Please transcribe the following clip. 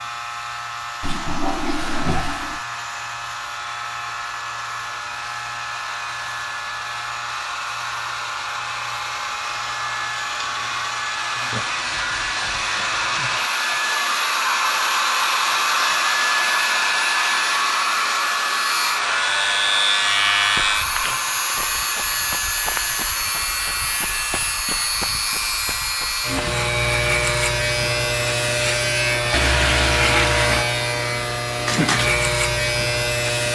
(no speech)